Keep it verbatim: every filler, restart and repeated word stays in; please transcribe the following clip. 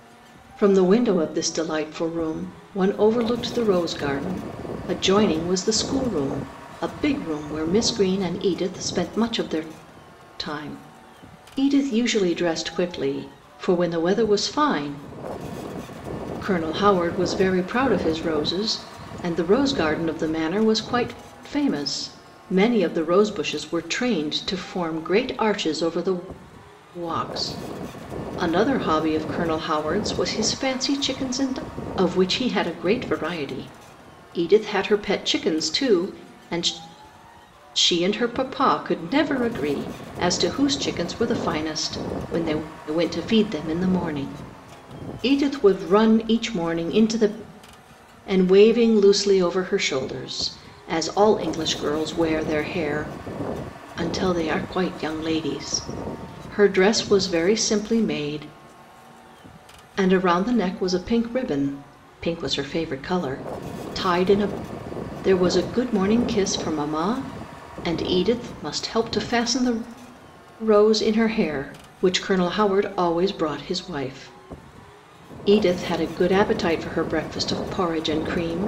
From the window of this delightful room one overlooked the rose garden. Adjoining was the schoolroom, a big room where Miss Green and Edith spent much of their time. Edith usually dressed quickly, for when the weather was fine, Colonel Howard was very proud of his roses, and the rose garden of the manor was quite famous. Many of the rose bushes were trained to form great arches over the walks. Another hobby of Colonel Howard's was his fancy chickens, and of which he had a great variety. Edith had her pet chickens too, and she and her papa could never agree as to whose chickens were the finest when they went to feed them in the morning. Edith would run each morning into the and waving loosely over her shoulders, as all English girls wear their hair until they are quite young ladies. Her dress was very simply made, and around the neck was a pink ribbon, pink was her favorite color, tied in a... There was a good morning kiss for Mamma, and Edith must help to fasten the rose in her hair, which Colonel Howard always brought his wife. Edith had a good appetite for her breakfast of porridge and cream,